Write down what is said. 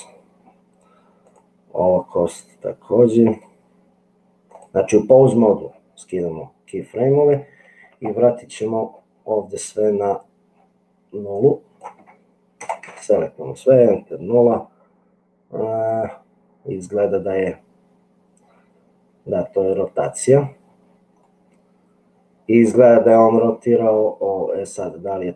All cost također. Znači u pause modu skidamo keyframe-ove i vratit ćemo ovdje sve na 0. Selektujemo sve, enter 0. Izgleda da to je rotacija. I izgleda da je on rotirao, sad da li je